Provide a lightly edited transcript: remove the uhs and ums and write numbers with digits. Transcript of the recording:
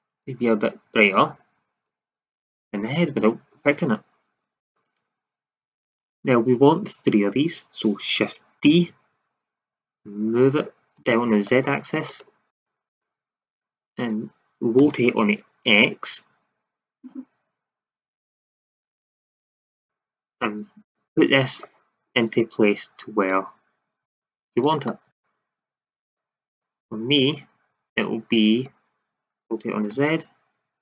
Thì bây giờ brio and ahead without affecting it. Now we want 3 of these, so Shift D, move it down the Z axis and rotate on the X and put this into place to where you want it. For me, it will be rotate on the Z